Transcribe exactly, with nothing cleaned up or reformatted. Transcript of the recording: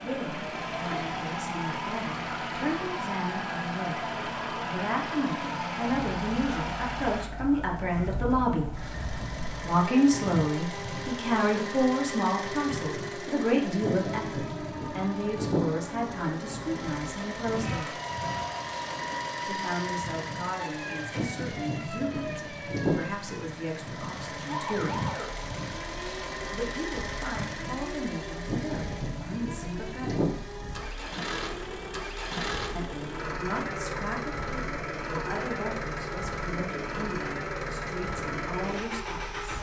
Hey, um, it's me again. Let me examine our work. Good afternoon. Hello, the music approached from the upper end of the lobby. Walking slowly, he carried four small parcels with a great deal of effort, and the explorers had time to scrutinize him closely. He found himself guarding against a certain exuberance. Perhaps it was the extra oxygen, too. But you will find all the movements very unsympathetic. And not a scrap of paper or other reference was permitted anywhere, streets and all respects.